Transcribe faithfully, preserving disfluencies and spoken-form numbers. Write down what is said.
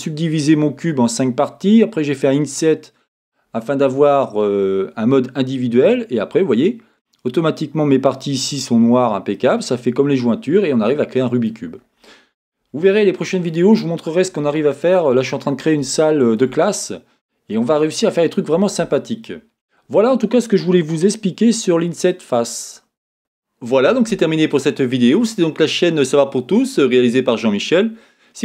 subdivisé mon cube en cinq parties. Après, j'ai fait un inset afin d'avoir euh, un mode individuel. Et après, vous voyez, automatiquement, mes parties ici sont noires, impeccables. Ça fait comme les jointures et on arrive à créer un Rubik's Cube. Vous verrez les prochaines vidéos, je vous montrerai ce qu'on arrive à faire. Là, je suis en train de créer une salle de classe et on va réussir à faire des trucs vraiment sympathiques. Voilà en tout cas ce que je voulais vous expliquer sur l'inset face. Voilà, donc c'est terminé pour cette vidéo. C'était donc la chaîne Savoir pour tous, réalisée par Jean-Michel.